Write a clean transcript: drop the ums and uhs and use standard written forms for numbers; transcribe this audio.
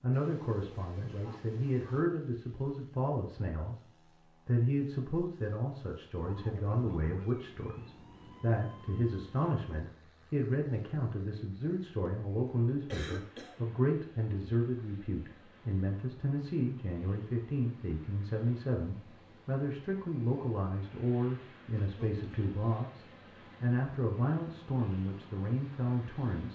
Another correspondent writes that he had heard of the supposed fall of snails, that he had supposed that all such stories had gone the way of witch stories, that, to his astonishment, he had read an account of this absurd story in a local newspaper of great and deserved repute, in Memphis, Tennessee, January 15, 1877, rather strictly localized or in a space of 2 blocks, and after a violent storm in which the rain fell in torrents